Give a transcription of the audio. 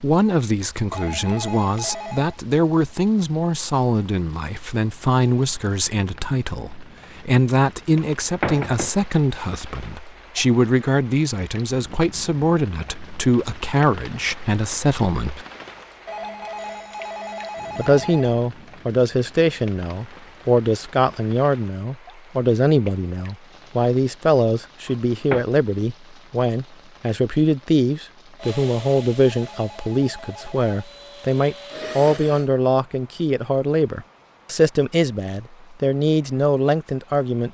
One of these conclusions was that there were things more solid in life than fine whiskers and a title, and that in accepting a second husband she would regard these items as quite subordinate to a carriage and a settlement. But does he know, or does his station know, or does Scotland Yard know, or does anybody know, why these fellows should be here at liberty, when, as reputed thieves, to whom a whole division of police could swear, they might all be under lock and key at hard labor? The system is bad. There needs no lengthened argument